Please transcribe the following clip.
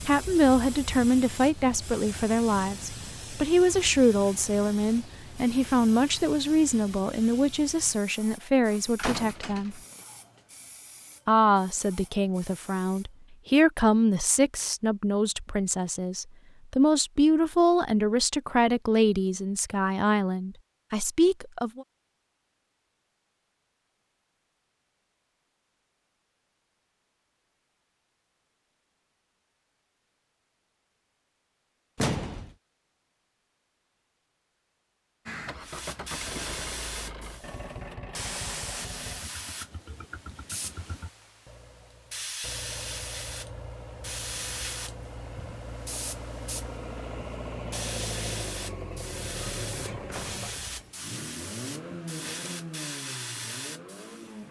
Cap'n Bill had determined to fight desperately for their lives, but he was a shrewd old sailorman, and he found much that was reasonable in the witch's assertion that fairies would protect them. "Ah," said the king with a frown, "here come the 6 snub-nosed princesses, the most beautiful and aristocratic ladies in Sky Island. I speak of what